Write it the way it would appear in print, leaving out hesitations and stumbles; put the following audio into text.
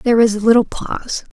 There was a little pause.